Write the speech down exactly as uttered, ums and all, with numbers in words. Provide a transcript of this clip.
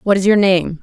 What is your name?